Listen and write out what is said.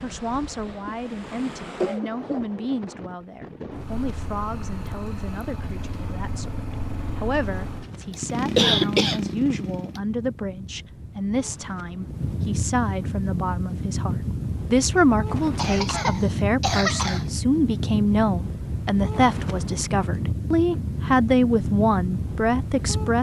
Her swamps are wide and empty, and no human beings dwell there. Only frogs and toads and other creatures of that sort. However, he sat down as usual under the bridge, and this time he sighed from the bottom of his heart. This remarkable taste of the fair parsley soon became known, and the theft was discovered. Only had they with one breath expressed